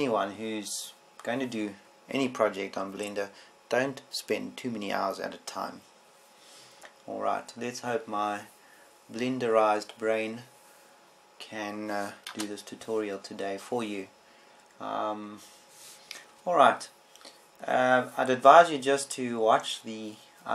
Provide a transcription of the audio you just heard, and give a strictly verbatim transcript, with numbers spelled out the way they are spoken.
Anyone who's going to do any project on Blender, don't spend too many hours at a time. Alright, let's hope my blenderized brain can uh, do this tutorial today for you. Um, Alright, uh, I'd advise you just to watch the